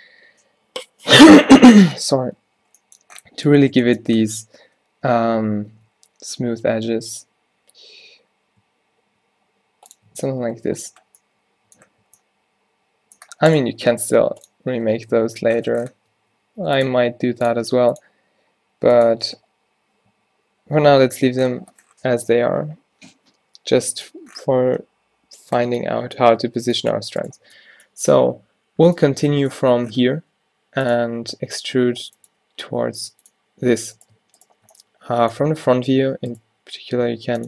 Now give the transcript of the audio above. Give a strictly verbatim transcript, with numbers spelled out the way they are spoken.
sorry, to really give it these um, smooth edges, something like this. I mean, you can still remake those later. I might do that as well, but for now let's leave them as they are, just for finding out how to position our strands. So we'll continue from here and extrude towards this. Uh, from the front view in particular, you can